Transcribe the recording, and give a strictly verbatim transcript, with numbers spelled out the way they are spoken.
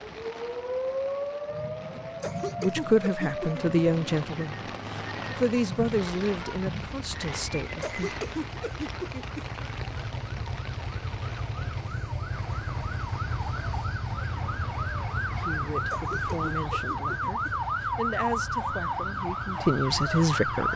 which could have happened to the young gentleman, for these brothers lived in a constant state of con- He writ the before-mentioned letter, and as to Thwackum, he continues at his vicarage.